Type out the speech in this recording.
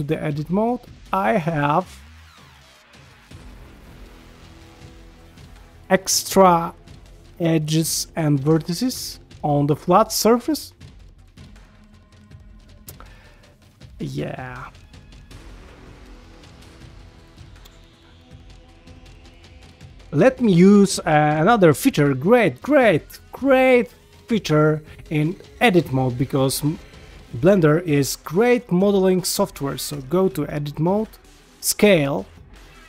the edit mode, I have extra edges and vertices on the flat surface. Yeah. Let me use another feature, great feature in edit mode, because Blender is great modeling software. So go to edit mode, scale,